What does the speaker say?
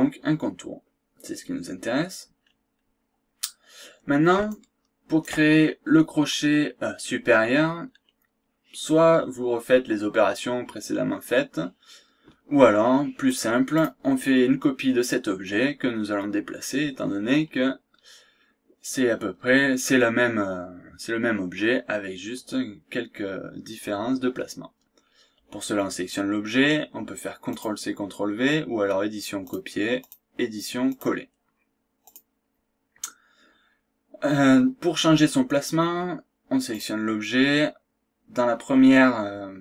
Donc un contour, c'est ce qui nous intéresse. Maintenant, pour créer le crochet supérieur, soit vous refaites les opérations précédemment faites, ou alors, plus simple, on fait une copie de cet objet que nous allons déplacer, étant donné que c'est à peu près, c'est le même objet avec juste quelques différences de placement. Pour cela, on sélectionne l'objet, on peut faire CTRL-C, CTRL-V, ou alors édition copier, édition coller. Pour changer son placement, on sélectionne l'objet. Dans la première